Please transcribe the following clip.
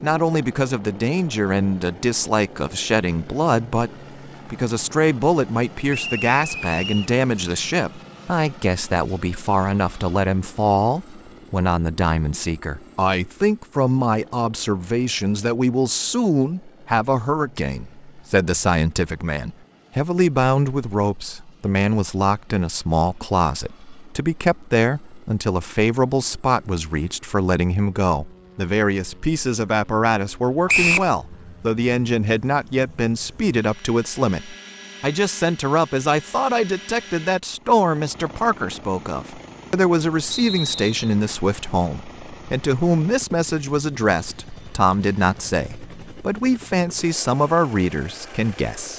not only because of the danger and a dislike of shedding blood, but because a stray bullet might pierce the gas bag and damage the ship. I guess that will be far enough to let him fall, went on the Diamond Seeker. I think from my observations that we will soon have a hurricane, said the scientific man. Heavily bound with ropes, the man was locked in a small closet, to be kept there until a favorable spot was reached for letting him go. The various pieces of apparatus were working well, though the engine had not yet been speeded up to its limit. I just sent her up as I thought I detected that storm Mr. Parker spoke of. There was a receiving station in the Swift home, and to whom this message was addressed, Tom did not say. But we fancy some of our readers can guess.